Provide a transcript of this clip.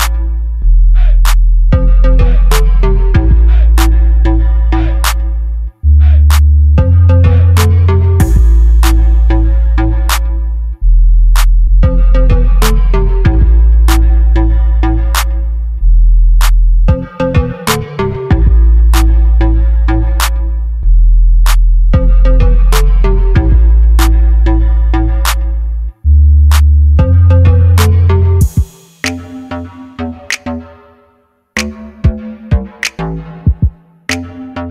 (no speech)